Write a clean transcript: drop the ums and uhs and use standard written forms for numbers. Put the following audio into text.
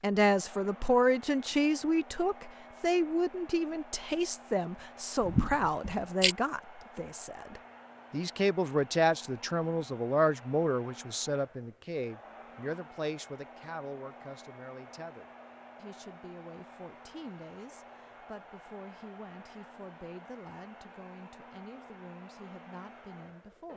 And as for the porridge and cheese we took, they wouldn't even taste them, so proud have they got, they said. These cables were attached to the terminals of a large motor which was set up in the cave, near the place where the cattle were customarily tethered. He should be away 14 days, but before he went, he forbade the lad to go into any of the rooms he had not been in before.